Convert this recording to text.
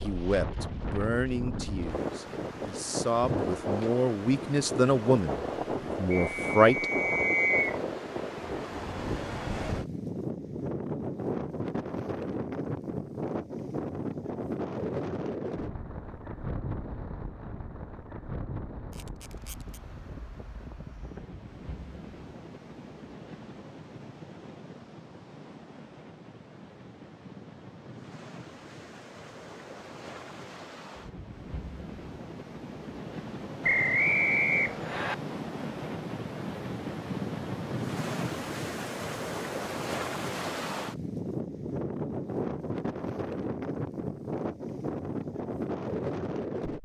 He wept burning tears. He sobbed with more weakness than a woman, more fright.